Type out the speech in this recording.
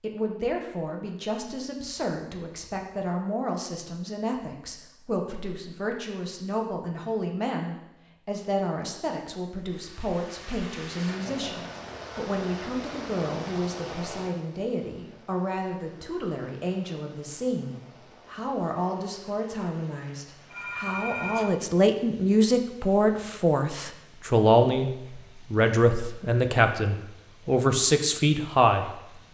It would therefore be just as absurd to expect that our moral systems and ethics will produce virtuous, noble, and holy men, as that our aesthetics will produce poets, painters, and musicians. But when we come to the girl who is the presiding deity, or rather the tutelary angel of the scene, how are all discords harmonized? How all its latent music poured forth? Trelawney, Redruth, and the captain, over 6 feet high,